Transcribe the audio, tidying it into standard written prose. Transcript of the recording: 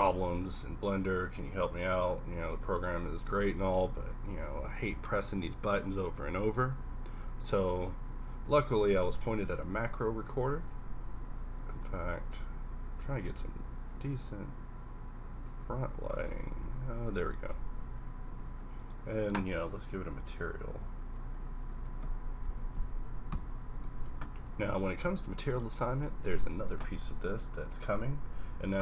problems in Blender. Can you help me out? You know, the program is great and all, but you know, I hate pressing these buttons over and over. So luckily I was pointed at a macro recorder. In fact, I'm trying to get some decent front lighting. Oh, there we go. And you know, let's give it a material. Now when it comes to material assignment, there's another piece of this that's coming.